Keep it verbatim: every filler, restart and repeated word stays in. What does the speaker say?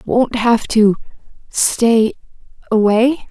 won't have to stay away.